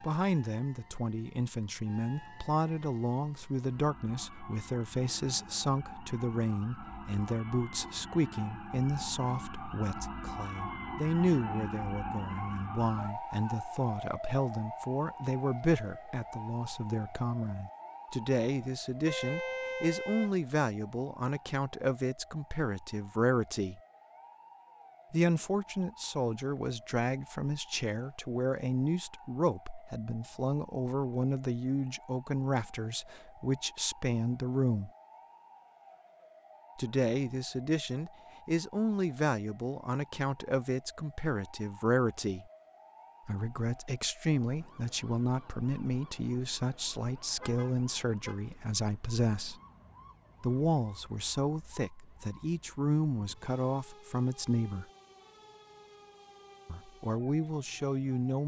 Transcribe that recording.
Behind them the 20 infantrymen plodded along through the darkness with their faces sunk to the rain and their boots squeaking in the soft, wet clay. They knew where they were going and why, and the thought upheld them, for they were bitter at the loss of their comrade. Today this edition is only valuable on account of its comparative rarity. The unfortunate soldier was dragged from his chair to where a noosed rope had been flung over one of the huge oaken rafters which spanned the room. Today this edition is only valuable on account of its comparative rarity. I regret extremely that you will not permit me to use such slight skill in surgery as I possess. The walls were so thick that each room was cut off from its neighbor. Or we will show you no